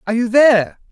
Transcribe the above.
Are you there?